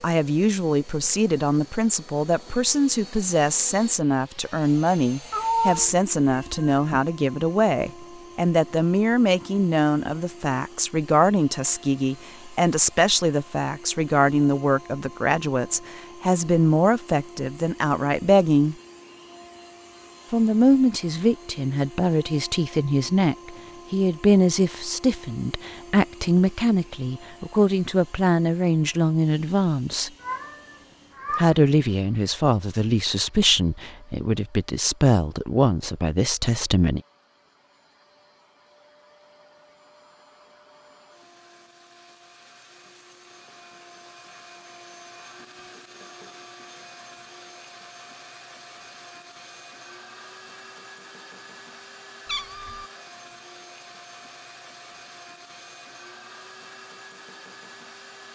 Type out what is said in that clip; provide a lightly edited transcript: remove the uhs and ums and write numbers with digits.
I have usually proceeded on the principle that persons who possess sense enough to earn money have sense enough to know how to give it away, and that the mere making known of the facts regarding Tuskegee, and especially the facts regarding the work of the graduates, has been more effective than outright begging. From the moment his victim had burrowed his teeth in his neck, he had been as if stiffened, acting mechanically, according to a plan arranged long in advance. Had Olivier and his father the least suspicion, it would have been dispelled at once by this testimony.